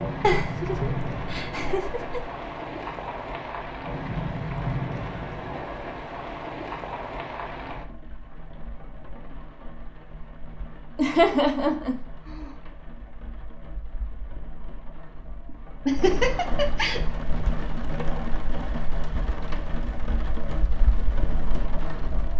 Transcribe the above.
(no speech)